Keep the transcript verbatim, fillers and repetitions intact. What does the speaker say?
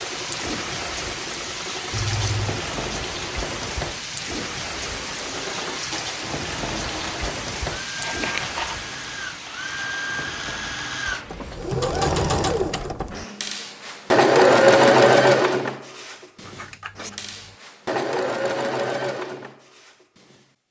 (no speech)